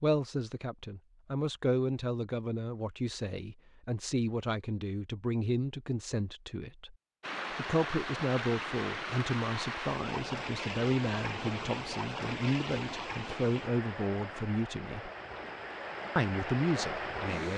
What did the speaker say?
"Well," says the captain, "I must go and tell the governor what you say, and see what I can do to bring him to consent to it." The culprit was now brought forward, and to my surprise it was the very man whom Thompson, when in the boat, had thrown overboard for mutiny. "I'm with the music," Mary